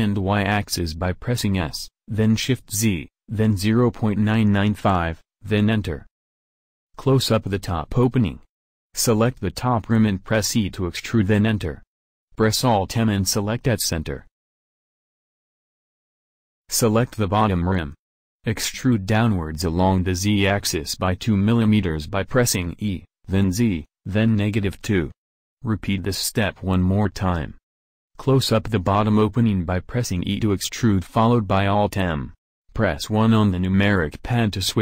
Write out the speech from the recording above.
and y-axis by pressing S, then Shift Z, then 0.995, then enter. Close up the top opening. Select the top rim and press E to extrude, then enter. Press Alt-M and select at center. Select the bottom rim. Extrude downwards along the Z-axis by 2 mm by pressing E, then Z, then -2. Repeat this step one more time. Close up the bottom opening by pressing E to extrude followed by Alt-M. Press 1 on the numeric pad to switch.